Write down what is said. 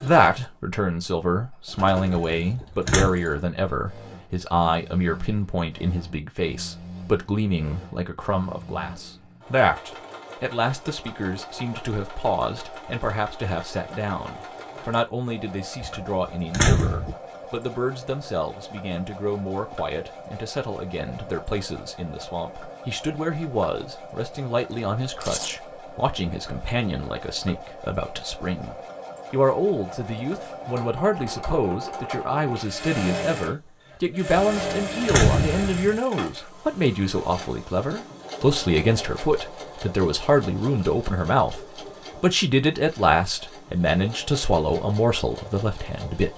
"That," returned Silver, smiling away, but warier than ever, his eye a mere pinpoint in his big face, but gleaming like a crumb of glass. "That." At last the speakers seemed to have paused, and perhaps to have sat down; for not only did they cease to draw any nearer, but the birds themselves began to grow more quiet and to settle again to their places in the swamp. He stood where he was, resting lightly on his crutch, watching his companion like a snake about to spring. "You are old," said the youth. "One would hardly suppose that your eye was as steady as ever, yet you balanced an eel on the end of your nose. What made you so awfully clever?" Closely against her foot, that there was hardly room to open her mouth; but she did it at last, and managed to swallow a morsel of the left-hand bit.